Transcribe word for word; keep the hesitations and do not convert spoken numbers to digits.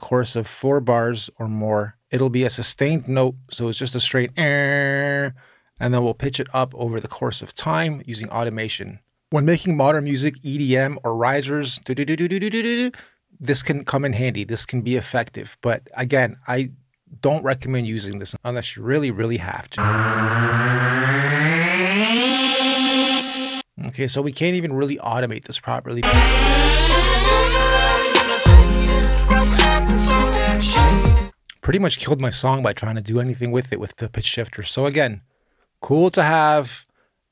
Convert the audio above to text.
chorus of four bars or more. It'll be a sustained note, so it's just a straight air, and then we'll pitch it up over the course of time using automation. When making modern music, E D M or risers, this can come in handy. This can be effective. But again, I don't recommend using this unless you really, really have to. Okay, so we can't even really automate this properly. Pretty much killed my song by trying to do anything with it with the pitch shifter. So again, cool to have,